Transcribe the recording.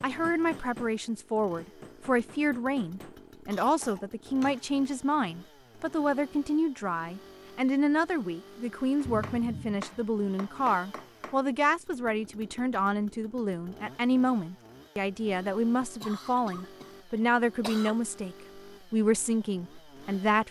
I hurried my preparations forward, for I feared rain, and also that the king might change his mind. But the weather continued dry, and in another week the queen's workmen had finished the balloon and car, while the gas was ready to be turned on into the balloon at any moment. The idea that we must have been falling, but now there could be no mistake. We were sinking, and that